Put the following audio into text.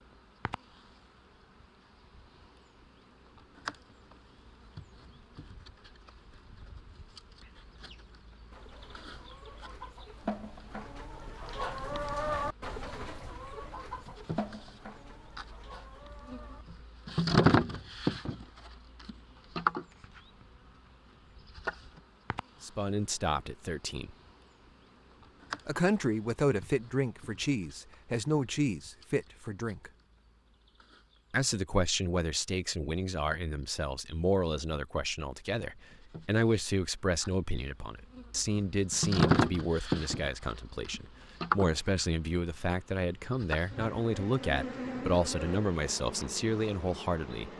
Spun and stopped at 13. A country without a fit drink for cheese has no cheese fit for drink. As to the question whether steaks and winnings are in themselves immoral is another question altogether, and I wish to express no opinion upon it. The scene did seem to be worth undisguised contemplation, more especially in view of the fact that I had come there not only to look at, but also to number myself sincerely and wholeheartedly